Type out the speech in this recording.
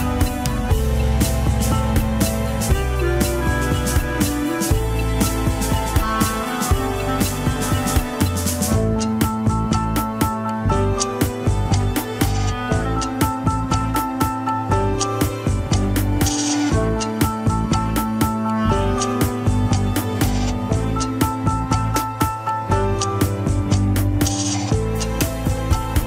(no speech)